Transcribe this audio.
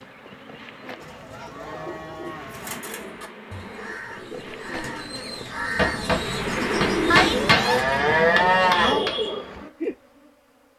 (no speech)